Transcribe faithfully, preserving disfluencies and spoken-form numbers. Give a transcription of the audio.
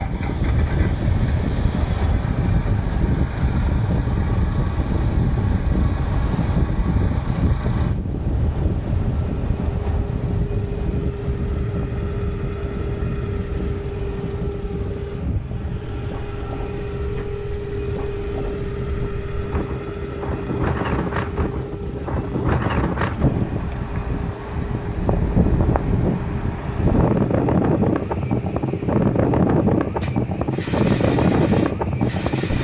(no speech)